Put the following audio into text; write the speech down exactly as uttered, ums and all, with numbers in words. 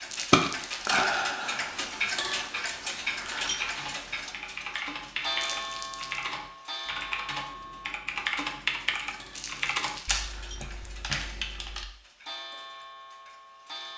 (no speech)